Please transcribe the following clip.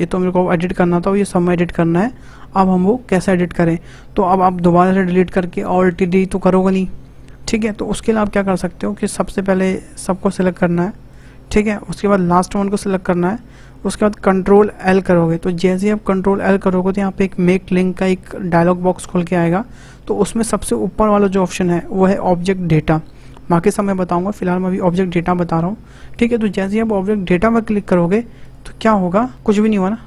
ये तो मेरे को एडिट करना था, ये सब में एडिट करना है। अब हम वो कैसे एडिट करें, तो अब आप दोबारा से डिलीट करके ऑल्ट डी तो करोगे नहीं, ठीक है। तो उसके लिए आप क्या कर सकते हो कि सबसे पहले सबको सिलेक्ट करना है, ठीक है। उसके बाद लास्ट वन को सिलेक्ट करना है, उसके बाद कंट्रोल एल करोगे। तो जैसे ही आप कंट्रोल एल करोगे तो यहाँ पे एक मेक लिंक का एक डायलॉग बॉक्स खोल के आएगा। तो उसमें सबसे ऊपर वाला जो ऑप्शन है वो है ऑब्जेक्ट डेटा। बाकी सब मैं बताऊंगा, फिलहाल मैं अभी ऑब्जेक्ट डेटा बता रहा हूँ, ठीक है। तो जैसे ही आप ऑब्जेक्ट डेटा में क्लिक करोगे तो क्या होगा, कुछ भी नहीं हुआ ना,